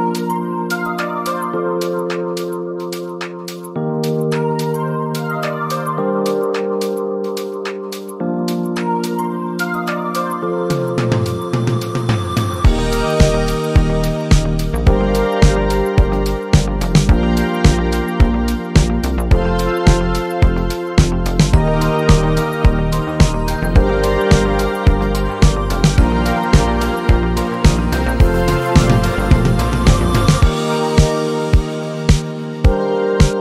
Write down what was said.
(no speech)